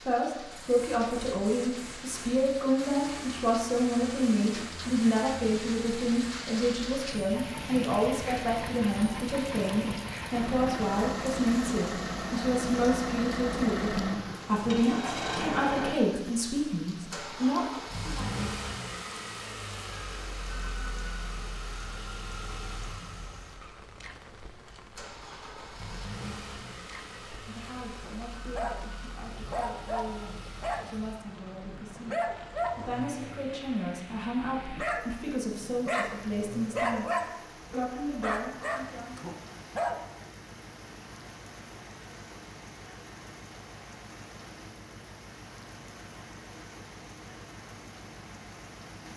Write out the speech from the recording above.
First, Loki offered to Odin the spear of Gunnar, which was so wonderfully made that it did not appear to be the thing of which it was killed, and it always got back to the hands which had claimed it. And Thor's wife was named Sif, and she was most beautiful to look at him. After these came other cakes and sweetmeats, The banners of great generals are hung up, and figures of soldiers are placed in the stand. Dropping the bell,